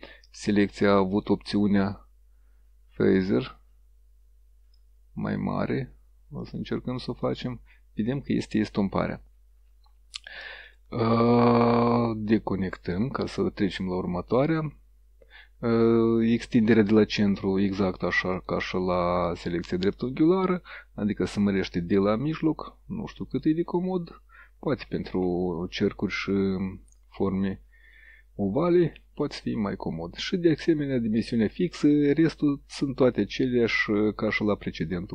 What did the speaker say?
selecția a avut opțiunea Phaser mai mare. O să încercăm să o facem. Vedem că este estomparea. Deconectăm ca să trecem la următoarea. Extinderea de la centru exact așa ca și la selecția dreptunghiulară, adică se mărește de la mijloc, nu știu cât e de comod, poate pentru cercuri și forme ovale, poate fi mai comod. Și de asemenea dimensiunea fixă, restul sunt toate aceleași ca și la precedentul.